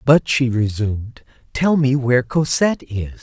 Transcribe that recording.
But she resumed, "Tell me where Cosette is."